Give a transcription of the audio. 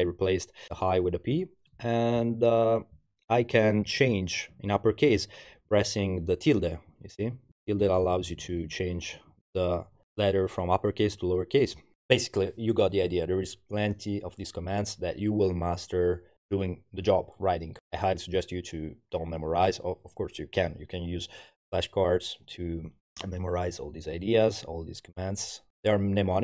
replaced the high with a P, and I can change in uppercase pressing the tilde. You see, tilde allows you to change the letter from uppercase to lowercase. Basically, you got the idea. There is plenty of these commands that you will master doing the job, writing. I highly suggest you to don't memorize. Of course, you can use flashcards to memorize all these ideas, all these commands. They are mnemonic.